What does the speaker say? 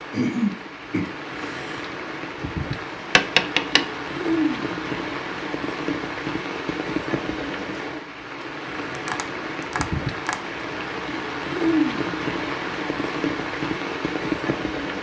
(no speech)